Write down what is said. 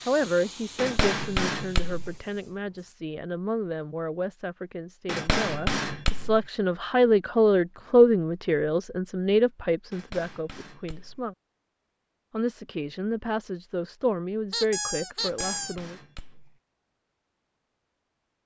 However, he sent gifts in return to Her Britannic Majesty, and among them were a West African state of Goa, a selection of highly coloured clothing materials, and some native pipes and tobacco for the Queen to smoke. On this occasion, the passage, though stormy, was very quick, for it lasted only